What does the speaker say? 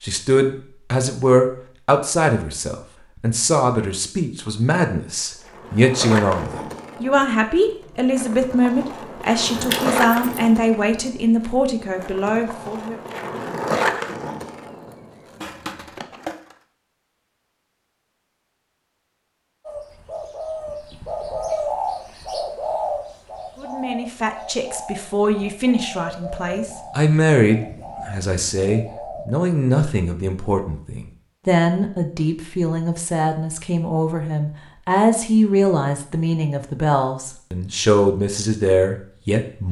She stood, as it were, outside of herself, and saw that her speech was madness. Yet she went on with it. "You are happy?" Elizabeth murmured, as she took his arm and they waited in the portico below for her. Good many fat checks before you finish writing plays. I married, as I say, knowing nothing of the important thing. Then a deep feeling of sadness came over him as he realized the meaning of the bells. And showed Mrs. Adair yet more.